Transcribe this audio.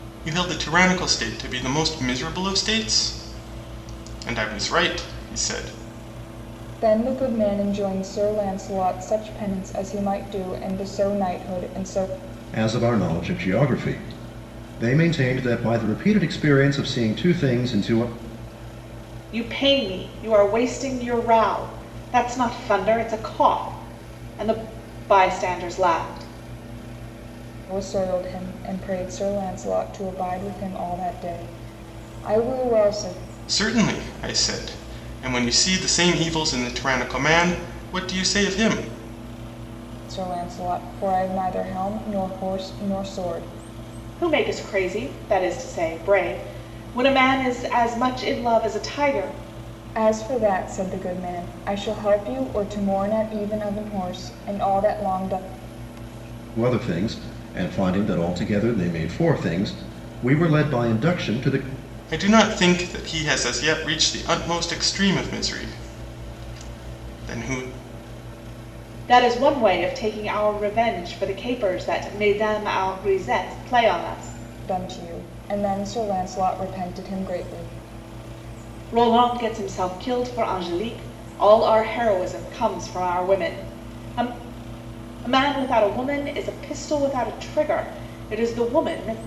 You held the tyrannical state to be the most miserable of states? And I was right, he said. Then the good man enjoined Sir Launcelot such penance as he might do, and bestow knighthood, and so... As of our knowledge of geography. They maintained that by the repeated experience of seeing two things in two... You pain me. You are wasting your row. That's not thunder, it's a cough. And the bystanders laughed. Assoiled him, and prayed Sir Launcelot to abide with him all that day. I will well, sir. Certainly, I said. And when you see the same evils in the tyrannical man, what do you say of him? Sir Launcelot, for I have neither helm, nor horse, nor sword. Who make us crazy, that is to say, brave, when a man is as much in love as a tiger? As for that, said the good man, I shall help you, or to mourn at even of an horse, and all that long doth. Other things, and finding that altogether they made 4 things, we were led by induction to the... I do not think that he has as yet reached the utmost extreme of misery. Then who... That is one way of taking our revenge for the capers that Mesdames our grisettes play on us. Done to you. And then Sir Launcelot repented him greatly. Roland gets himself killed for Angelique. All our heroism comes from our women. A man without a woman is a pistol without a trigger. It is the woman